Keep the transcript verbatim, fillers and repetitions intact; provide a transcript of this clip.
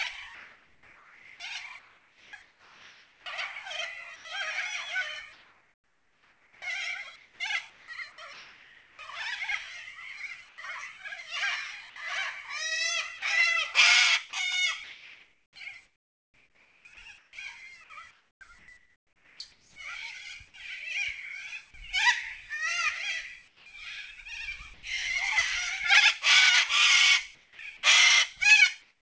(no speech)